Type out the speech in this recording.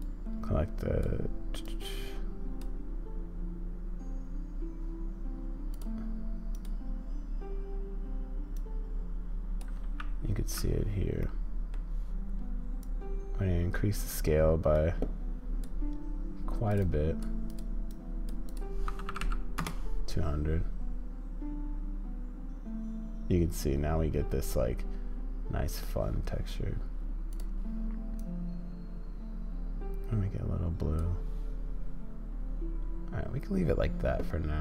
kind of like the. You could see it here. I'm going to increase the scale by quite a bit. 200. You can see now we get this like nice fun texture. Let me get a little blue. Alright, we can leave it like that for now.